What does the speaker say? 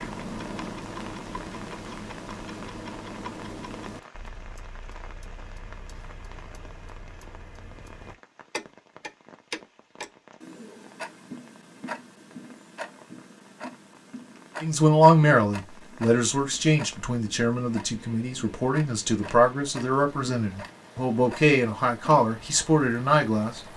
Things went along merrily. Letters were exchanged between the chairmen of the two committees, reporting as to the progress of their representative. A whole bouquet and a high collar, he sported an eyeglass,